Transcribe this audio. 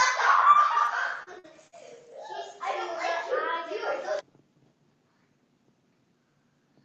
(no speech)